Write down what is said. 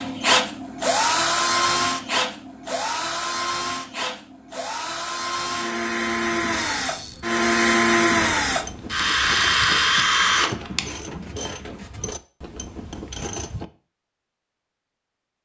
(no speech)